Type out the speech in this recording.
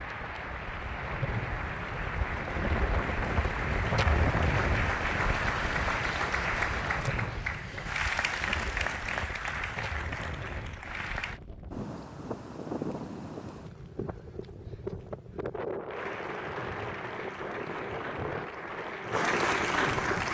(no speech)